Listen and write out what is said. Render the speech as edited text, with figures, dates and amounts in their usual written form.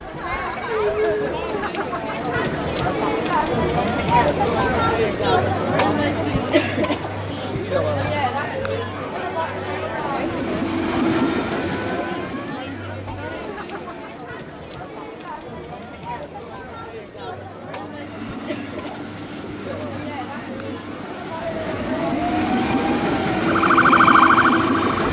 (no speech)